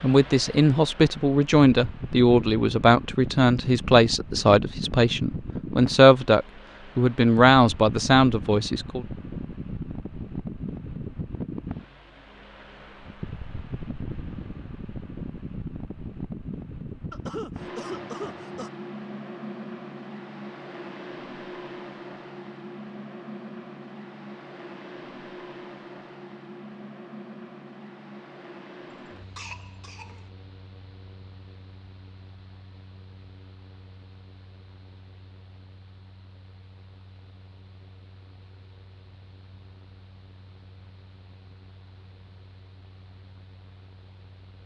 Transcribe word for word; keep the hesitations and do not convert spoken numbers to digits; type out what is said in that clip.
and with this inhospitable rejoinder the orderly was about to return to his place at the side of his patient, when Servadac, who had been roused by the sound of voices, called